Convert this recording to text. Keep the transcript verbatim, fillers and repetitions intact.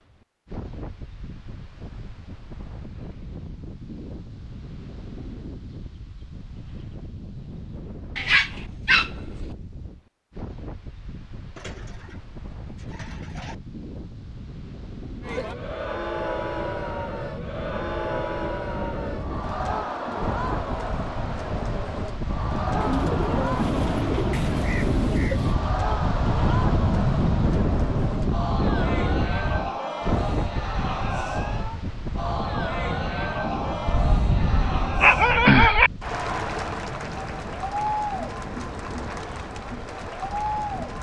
(no speech)